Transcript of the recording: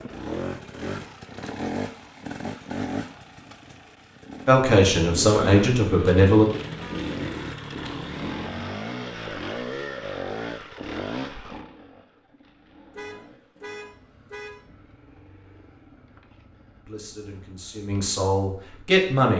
Allocation of some agent of a benevolent. Blistered and consuming soul, get money.